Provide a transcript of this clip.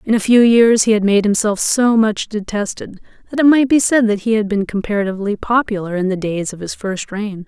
In a few years he had made himself so much detested that it might be said that he had been comparatively popular in the days of his first reign.